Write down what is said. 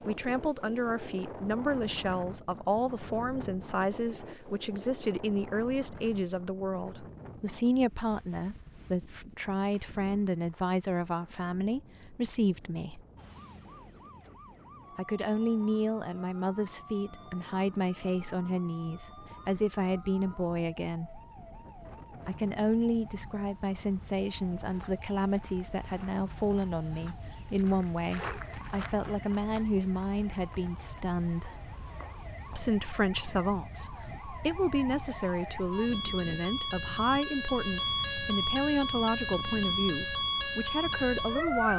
We trampled under our feet numberless shells of all the forms and sizes which existed in the earliest ages of the world. The senior partner, the tried friend and advisor of our family, received me. I could only kneel at my mother's feet and hide my face on her knees, as if I had been a boy again. I can only describe my sensations under the calamities that had now fallen on me in one way. I felt like a man whose mind had been stunned. Absent French savants, it will be necessary to allude to an event of high importance in a paleontological point of view, which had occurred a little while